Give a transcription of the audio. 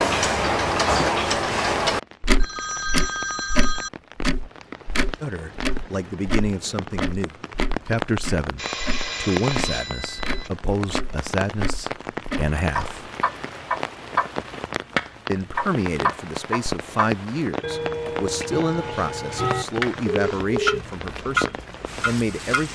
Utter, like the beginning of something new. Chapter 7. To one sadness, oppose a sadness and a half. Been permeated for the space of 5 years, was still in the process of slow evaporation from her person, and made everything